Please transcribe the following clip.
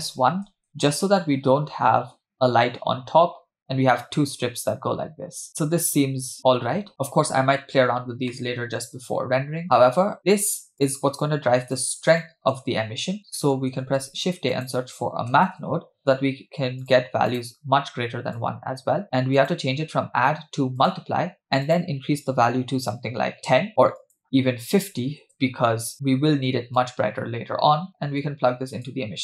-1, just so that we don't have a light on top and we have 2 strips that go like this. So this seems all right. Of course, I might play around with these later just before rendering. However, this is what's going to drive the strength of the emission. So we can press Shift-A and search for a math node so that we can get values much greater than 1 as well. And we have to change it from add to multiply and then increase the value to something like 10 or even 50 because we will need it much brighter later on, and we can plug this into the emission.